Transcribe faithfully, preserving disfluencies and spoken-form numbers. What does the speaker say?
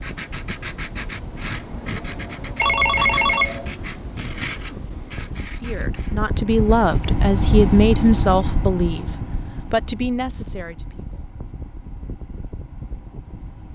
He feared not to be loved as he had made himself believe, but to be necessary to people.